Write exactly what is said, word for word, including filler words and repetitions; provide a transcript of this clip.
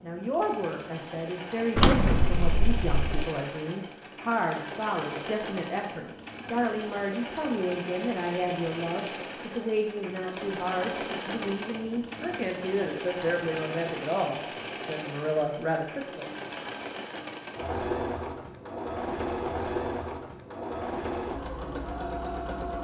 Now your work, I said, is very different from what these young people are doing. Hard, solid, definite effort. Darling Margie, tell me again that I have your love, that the waiting is not too hard, that you believe in me. I can't see that it's so terribly romantic at all, said Marilla rather crisply.